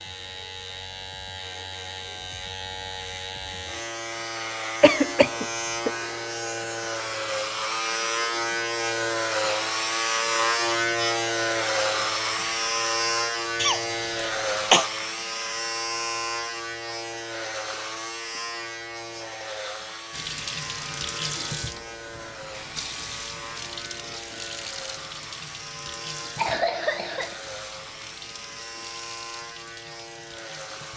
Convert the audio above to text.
(no speech)